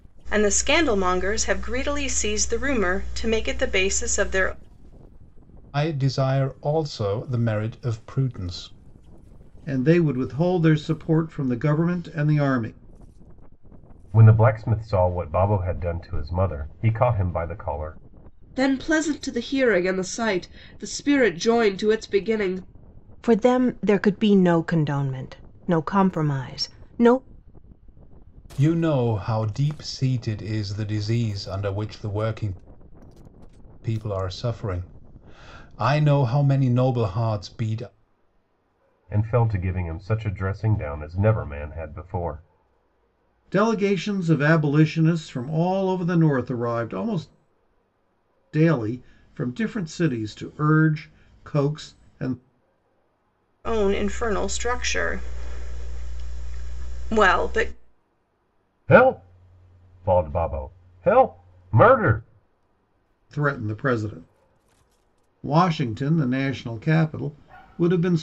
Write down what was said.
and the scandalmongers have greedily seized the rumor to make it the basis of their... I desire also the merit of prudence. And they would withhold their support from the government and the army. When the blacksmith saw what Babo had done to his mother, he caught him by the collar. Then pleasant to the hearing and the sight, the spirit joined to its beginning. For them there could be no condonement, no compromise, no... You know how deep-seated is the disease under which the working people are suffering. I know how many noble hearts beat... and fell to giving him such a dressing down as never man had before. Delegations of abolitionists from all over the North arrived almost daily from different cities to urge, coax, and own infernal structure. Well, but... Help! bawled Babo. Help! Murder! Threatened the president. Washington, the national capital, would have been